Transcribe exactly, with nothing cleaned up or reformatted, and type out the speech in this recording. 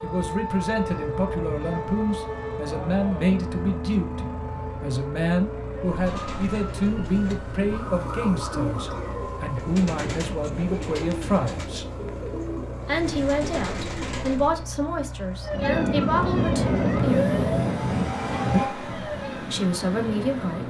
It was represented in popular lampoons as a man made to be duped, as a man who had hitherto been the prey of gamesters, and who might as well be the prey of friars. And he went out and bought some oysters and a bottle or two of beer. She was over medium height,